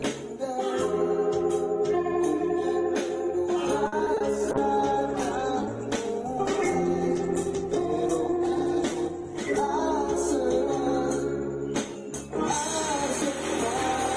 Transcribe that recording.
(no speech)